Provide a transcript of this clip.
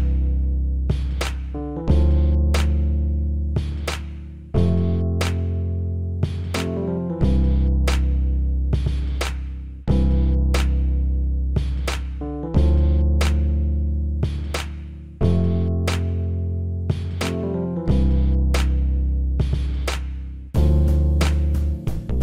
(no speech)